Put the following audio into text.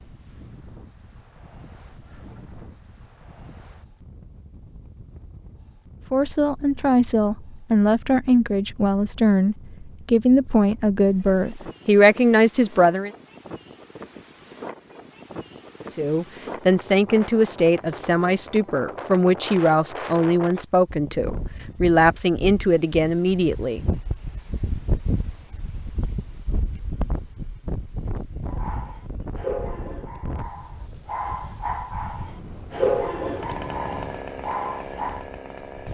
foresail and trysail, and left our anchorage well astern, giving the Point a good berth. He recognized his brother too, then sank into a state of semi-stupor, from which he roused only when spoken to, relapsing into it again immediately.